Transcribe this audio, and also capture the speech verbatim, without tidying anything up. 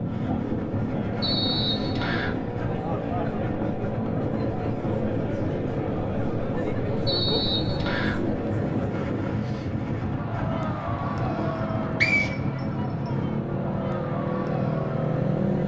(no speech)